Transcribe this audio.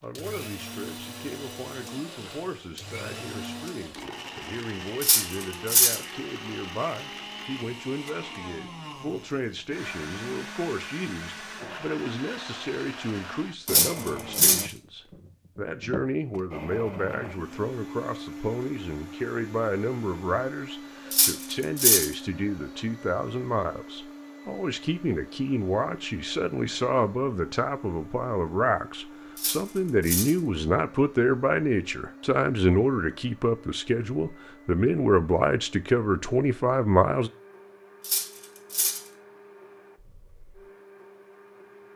On one of these trips, he came upon a group of horses tied near a stream. Hearing voices in a dugout cave nearby, he went to investigate. Full-train stations were of course used, but it was necessary to increase the number of stations. That journey, where the mail bags were thrown across the ponies and carried by a number of riders, took 10 days to do the 2,000 miles. Always keeping a keen watch, he suddenly saw above the top of a pile of rocks something that he knew was not put there by nature. Sometimes, in order to keep up the schedule, the men were obliged to cover 25 miles